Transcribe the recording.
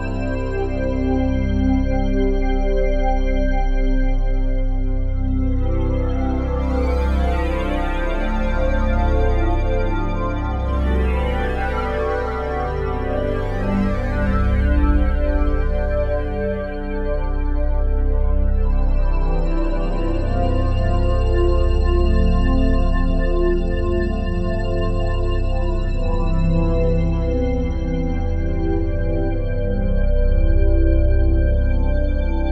(no speech)